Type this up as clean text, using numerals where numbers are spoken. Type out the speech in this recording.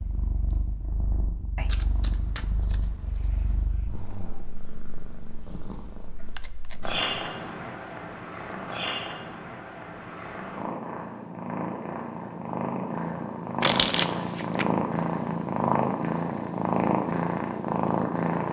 (no speech)